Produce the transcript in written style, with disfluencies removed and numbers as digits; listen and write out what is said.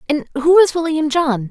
And who is William John?